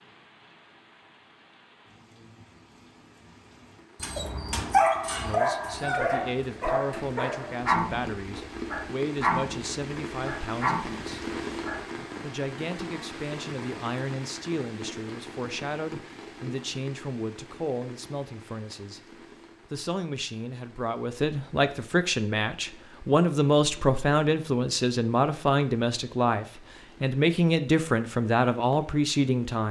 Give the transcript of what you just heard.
Sent with the aid of powerful nitric acid batteries, weighed as much as 75 pounds apiece. The gigantic expansion of the iron and steel industry was foreshadowed in the change from wood to coal in the smelting furnaces. The sewing machine had brought with it, like the friction match, one of the most profound influences in modifying domestic life, and making it different from that of all preceding times.